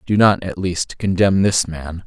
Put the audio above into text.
Do not, at least, condemn this man,